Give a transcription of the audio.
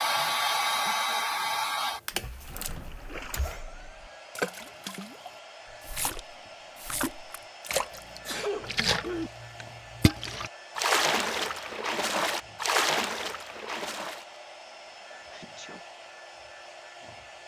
(no speech)